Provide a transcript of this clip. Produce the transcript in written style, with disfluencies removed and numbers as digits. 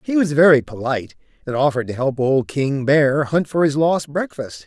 He was very polite and offered to help old King Bear hunt for his lost breakfast.